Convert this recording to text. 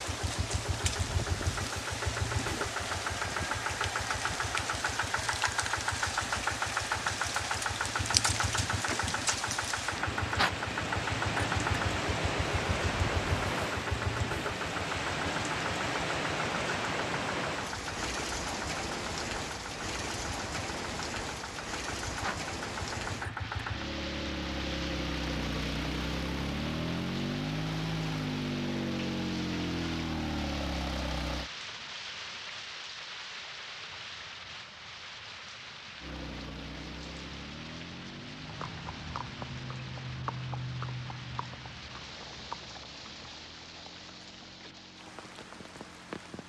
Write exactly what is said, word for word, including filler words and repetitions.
(no speech)